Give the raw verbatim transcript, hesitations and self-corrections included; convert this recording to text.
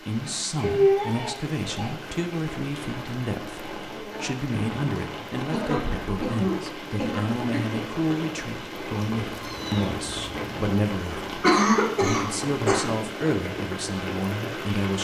In summer, an excavation two or three feet in depth should be made under it and left open at both ends, that the animal may have a cool retreat going with it. Once, but never ever. He concealed himself early every Sunday morning, and I was